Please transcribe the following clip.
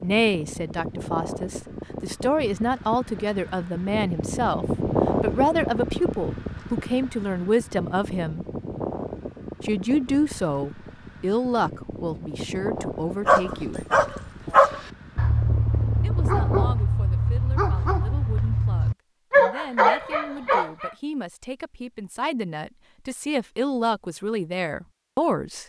"Nay," said Dr. Faustus, "the story is not altogether of the man himself, but rather of a pupil who came to learn wisdom of him. Should you do so, ill luck will be sure to overtake you." It was not long before the fiddler found a little wooden plug, and then nothing would do but he must take a peep inside the nut to see if ill luck was really there. Yours.